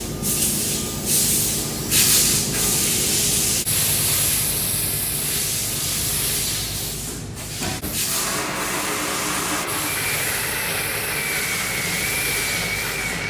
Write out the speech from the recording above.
(no speech)